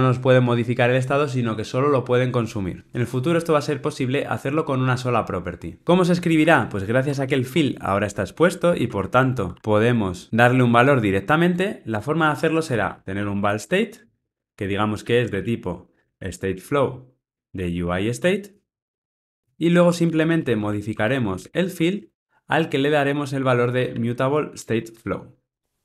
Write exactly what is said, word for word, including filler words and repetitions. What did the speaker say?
no nos pueden modificar el estado, sino que solo lo pueden consumir. En el futuro esto va a ser posible hacerlo con una sola property. ¿Cómo se escribirá? Pues gracias a que el fill ahora está expuesto y por tanto podemos darle un valor directamente, la forma de hacerlo será tener un val state, que digamos que es de tipo stateflow de U I state, y luego simplemente modificaremos el fill al que le daremos el valor de mutable stateflow.